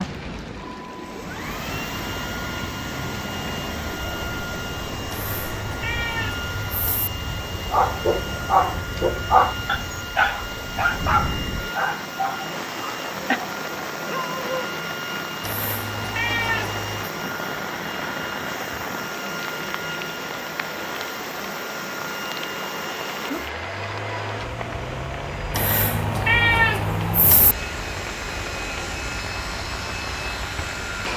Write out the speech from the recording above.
(no speech)